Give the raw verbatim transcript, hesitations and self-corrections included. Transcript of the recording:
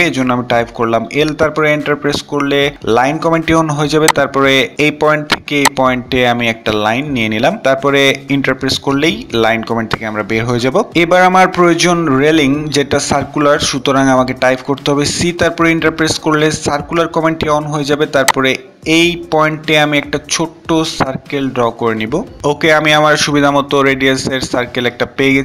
এই জন্য আমি টাইপ করলাম এল, তারপরে এন্টার প্রেস করলে লাইন কমেন্টটি অন হয়ে যাবে। তারপরে এই পয়েন্ট থেকে এই পয়েন্টে আমি একটা লাইন নিয়ে নিলাম, তারপরে এন্টার প্রেস করলেই লাইন কমেন্ট থেকে আমরা বের হয়ে যাব। এবার আমার প্রয়োজন রেলিং, যেটা সার্কুলার, সুতরাং আমাকে টাইপ করতে হবে সি, তারপরে এন্টার প্রেস করলে সার্কুলার কমেন্টটি অন হয়ে যাবে। তারপরে এই পয়েন্টে আমি একটা ছোট্ট সার্কেল ড্র করে নিব। ওকে, আমি আমার সুবিধা মতো রেডিয়াসের সার্কেল একটা পেয়ে গেছি।